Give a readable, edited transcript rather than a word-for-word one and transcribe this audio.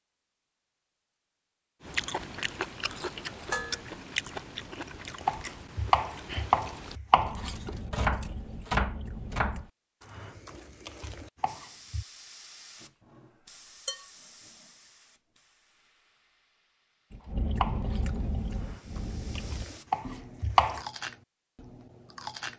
(no speech)